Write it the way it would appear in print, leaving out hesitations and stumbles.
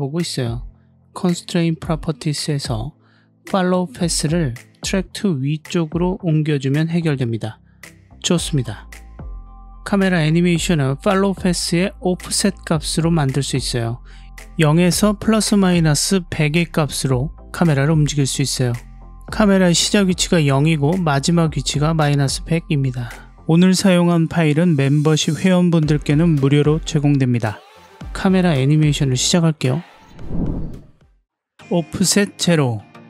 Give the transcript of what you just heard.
보고 있어요. Constraint Properties에서 Follow Path를 Track to 위쪽으로 옮겨주면 해결됩니다. 좋습니다. 카메라 애니메이션은 Follow Path의 Offset 값으로 만들 수 있어요. 0에서 플러스 마이너스 100의 값으로 카메라를 움직일 수 있어요. 카메라의 시작 위치가 0이고 마지막 위치가 마이너스 100입니다. 오늘 사용한 파일은 멤버십 회원분들께는 무료로 제공됩니다. 카메라 애니메이션을 시작할게요. 오프셋 제로,